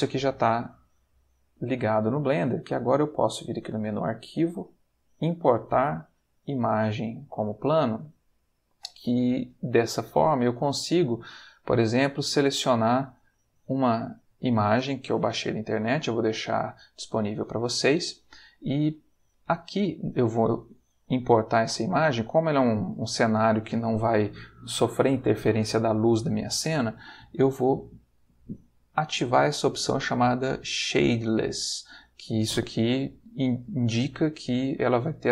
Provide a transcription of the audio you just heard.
Isso aqui já está ligado no Blender, que agora eu posso vir aqui no menu Arquivo, importar imagem como plano, que dessa forma eu consigo, por exemplo, selecionar uma imagem que eu baixei da internet, eu vou deixar disponível para vocês, e aqui eu vou importar essa imagem. Como ela é um cenário que não vai sofrer interferência da luz da minha cena, eu vou ativar essa opção chamada Shadeless, que isso aqui indica que ela vai ter